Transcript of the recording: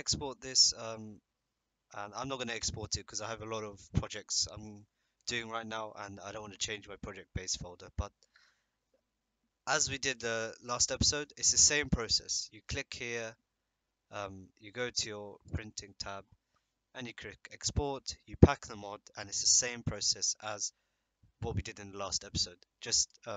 export this, and I'm not going to export it because I have a lot of projects I'm doing right now and I don't want to change my project base folder. But as we did the last episode, it's the same process. You click here, you go to your printing tab and you click export, you pack the mod, and it's the same process as what we did in the last episode. Just